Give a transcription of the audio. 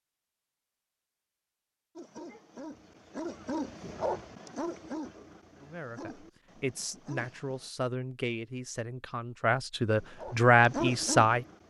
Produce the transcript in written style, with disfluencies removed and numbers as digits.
America. Its natural southern gaiety set in contrast to the drab east side